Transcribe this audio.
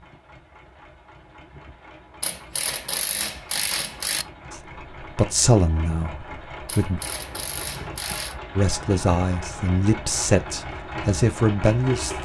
but sullen now, with restless eyes and lips set as if rebellious